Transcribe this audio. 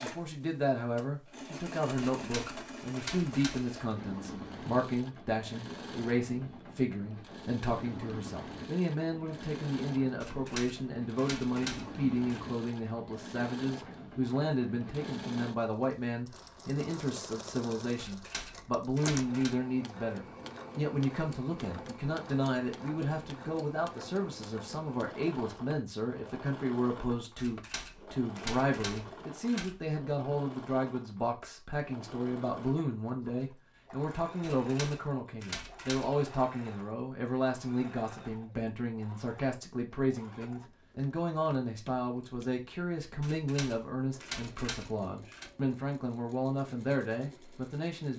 Before she did that, however, she took out her notebook and was soon deep in its contents, marking, dashing, erasing, figuring, and talking to herself. Many a man would have taken the Indian appropriation and devoted the money to feeding and clothing the helpless savages whose land had been taken from them by the white man in the interests of civilization. But Balloon knew their needs better. Yet when you come to look at it, you cannot deny that we would have to go without the services of some of our ablest men, sir, if the country were opposed to bribery. It seems that they had got hold of the dry goods box packing story about Balloon one day, and were talking it over when the colonel came in. They were always talking in a row, everlastingly gossiping, bantering, and sarcastically praising things, and going on in a style which was a curious commingling of earnest and persiflage. Ben Franklin were well enough in their day, but the nation is